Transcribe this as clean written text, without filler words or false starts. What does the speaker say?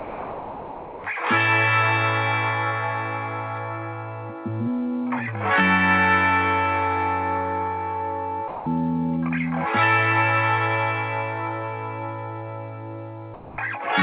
(no speech)